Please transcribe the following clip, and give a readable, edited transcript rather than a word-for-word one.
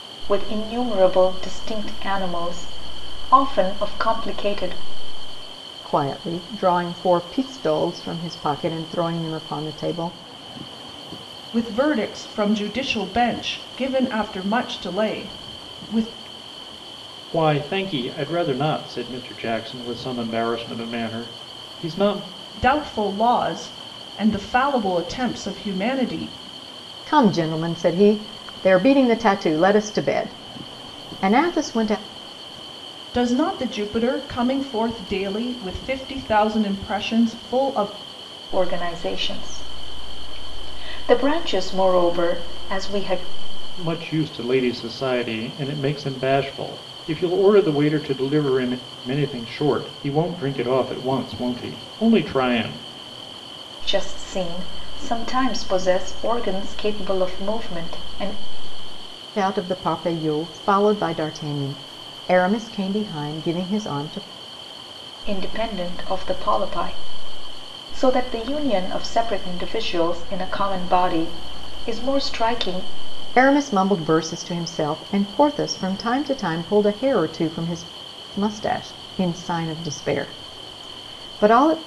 with innumerable distinct animals, often of complicated. Quietly, drawing 4 pistoles from his pocket and throwing them upon the table. With verdicts from judicial bench, given after much delay. Why, thank ye, I'd rather not, said Mr. Jackson with some embarrassment of manner. He's not... Doubtful laws, and the fallible attempts of humanity. Come, gentlemen, said he, they are beating the tattoo, let us to bed. And Athos went out. Does not the Jupiter, coming forth daily with 50,000 impressions full of organizations? The branches, moreover, as we had much used to ladies' society, and it makes him bashful. If you'll order the waiter to deliver him anything short, he won't drink it off at once, won't he? Only try him. Just seen, sometimes possess organs capable of movement, and out of the Parpaillot, followed by D'Artagnan. Aramis came behind, giving his arm to independent of the polypi, so that the union of separate individuals in a common body is more striking. Aramis mumbled verses to himself, and Porthos from time to time pulled a hair or two from his mustache in sign of despair. But all at